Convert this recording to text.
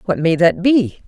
What may that be?